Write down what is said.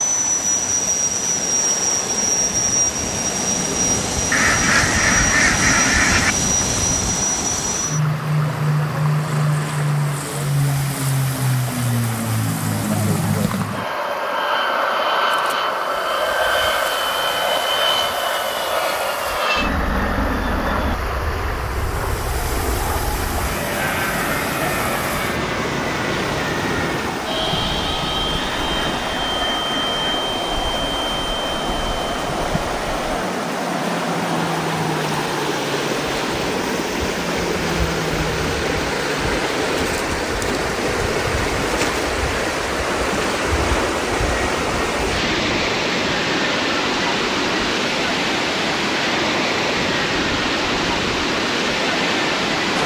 (no speech)